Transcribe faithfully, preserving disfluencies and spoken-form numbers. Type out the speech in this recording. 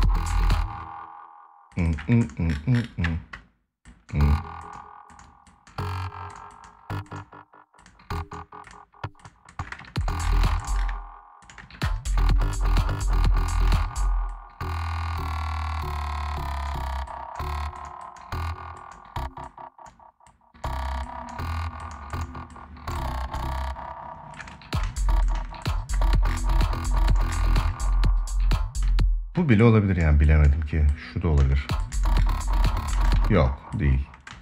Mm, mm, mm, mm, mm. Mm. Bu bile olabilir yani, bilemedim ki. Şu da olabilir. Yok, değil.